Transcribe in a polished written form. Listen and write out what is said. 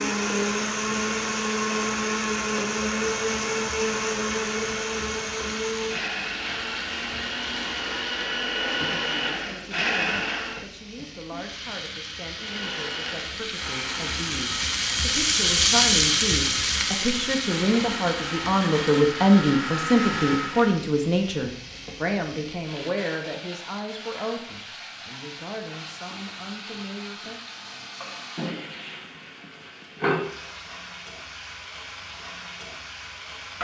A picture to win the heart of the onlooker with envy or sympathy according to his nature. Graham became aware that his eyes were open and regarding some unfamiliar thing.